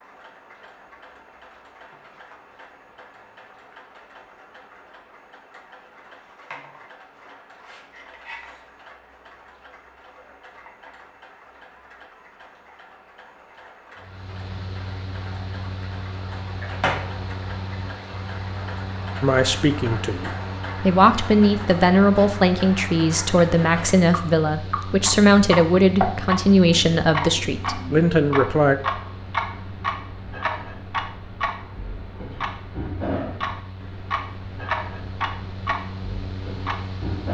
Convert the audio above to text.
Am I speaking to you? They walked beneath the venerable flanking trees toward the Maxineff villa, which surmounted a wooded continuation of the street. Linton replied,